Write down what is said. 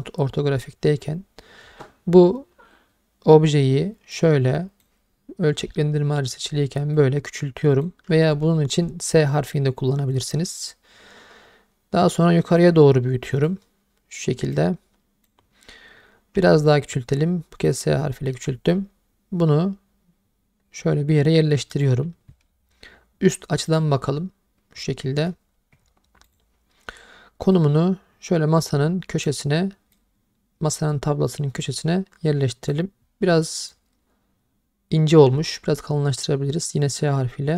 ortografikteyken bu objeyi şöyle ölçeklendirme aracı seçiliyken böyle küçültüyorum veya bunun için S harfini de kullanabilirsiniz. Daha sonra yukarıya doğru büyütüyorum. Şu şekilde. Biraz daha küçültelim. Bu kez S harfiyle küçülttüm. Bunu şöyle bir yere yerleştiriyorum. Üst açıdan bakalım. Şu şekilde. Konumunu şöyle masanın köşesine, masanın tablasının köşesine yerleştirelim. Biraz ince olmuş. Biraz kalınlaştırabiliriz. Yine S harfiyle.